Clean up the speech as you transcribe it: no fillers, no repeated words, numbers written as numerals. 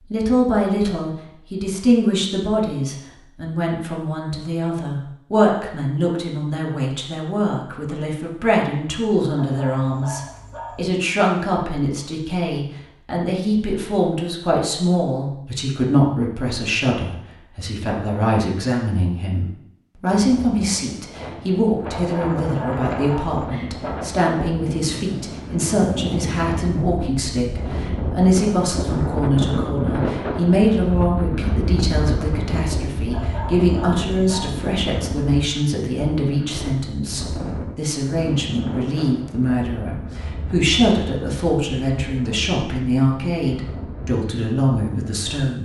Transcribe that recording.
Little by little he distinguished the bodies and went from one to the other. Workmen looked in on their way to their work with a loaf of bread and tools under their arms. It had shrunk up in its decay, and the heap it formed was quite small. But he could not repress a shudder as he felt their eyes examining him. Rising from his seat, he walked hither and thither about the apartment, stamping with his feet in search of his hat and walking stick, and as he bustled from corner to corner, he made Laurent repeat the details of the catastrophe, giving utterance to fresh exclamations at the end of each sentence. This arrangement relieved the murderer, who shuddered at the thought of entering the shop in the arcade, jolted along over the stone.